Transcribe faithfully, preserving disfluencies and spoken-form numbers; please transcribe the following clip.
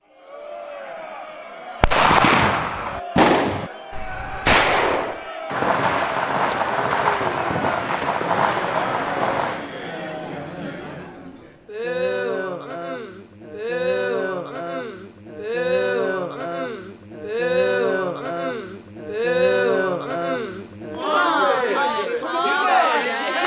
Boo. Mm-mm. Boo. Mm-mm. Boo. Mm-mm. Boo. Mm-mm. Boo. Mm-mm. Come on, come on, come on.